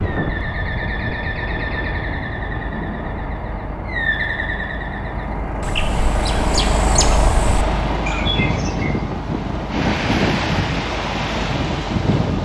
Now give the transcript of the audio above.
(no speech)